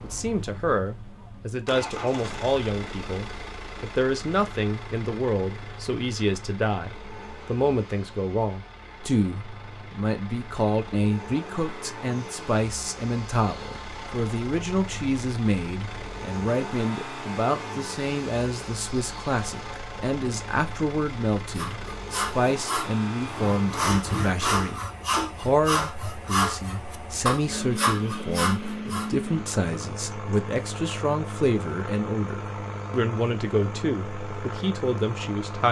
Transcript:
It seemed to her, as it does to almost all young people, that there is nothing in the world so easy as to die, the moment things go wrong. 2 might be called a recooked and spiced Emmentaler, for the original cheese is made and ripened about the same as the Swiss classic, and is afterward melted, spiced, and reformed into vacherie. Hard, greasy, semicircular form of different sizes, with extra strong flavor and odor. Gwen wanted to go too, but he told them she was tired.